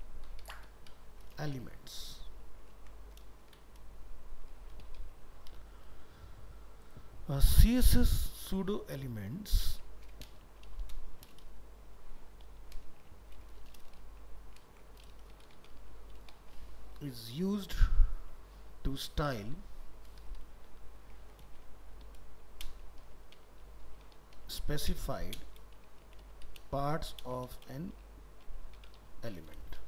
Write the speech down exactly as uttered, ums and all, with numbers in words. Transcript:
elements. Uh, C S S pseudo elements is used to style specified parts of an element.